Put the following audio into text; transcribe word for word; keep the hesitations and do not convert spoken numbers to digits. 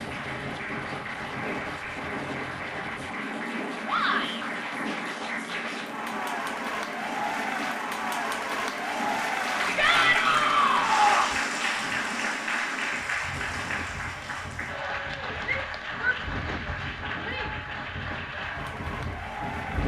(no speech)